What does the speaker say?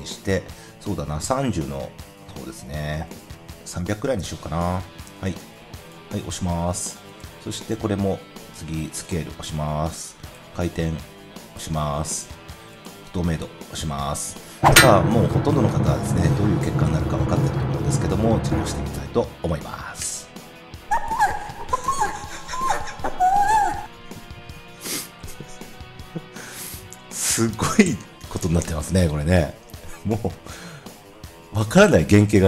して、そうだな、30の、そうですね、300くらいにしようかな。はい。はい、押します。そしてこれも次、スケール押します。回転押します。不透明度押します。さあ、もうほとんどの方はですね、どういう結果になるか分かってると思うんですけども、実行してみたいと思います。すごいことになってますね、これね。もう、わからない原型が